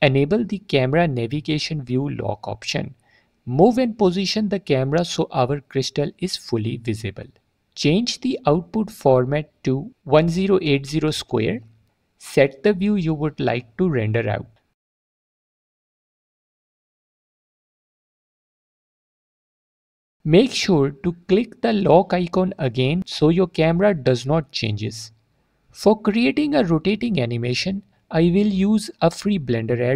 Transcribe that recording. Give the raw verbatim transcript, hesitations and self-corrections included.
Enable the camera navigation view lock option. Move and position the camera so our crystal is fully visible. Change the output format to ten eighty square. Set the view you would like to render out. Make sure to click the lock icon again so your camera does not changes. For creating a rotating animation, I will use a free Blender add